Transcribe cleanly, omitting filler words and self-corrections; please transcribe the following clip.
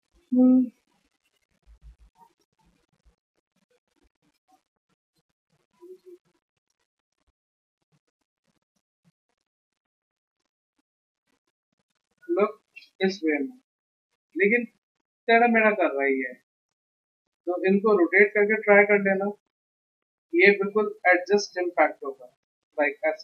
लोग इस वे में, लेकिन टेढ़ा मेढ़ा कर रही है, तो इनको रोटेट करके ट्राई कर लेना, ये बिल्कुल एडजस्ट इम्पैक्ट होगा लाइक ऐसे।